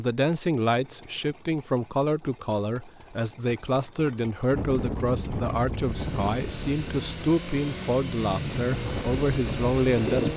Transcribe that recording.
The dancing lights shifting from color to color as they clustered and hurtled across the arch of sky seemed to stoop in for the laughter over his lonely and desperate